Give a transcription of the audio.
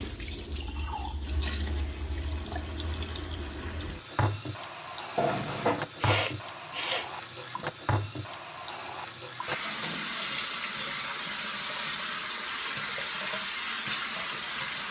(no speech)